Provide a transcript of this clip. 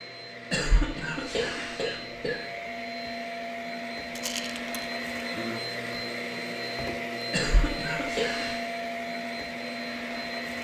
(no speech)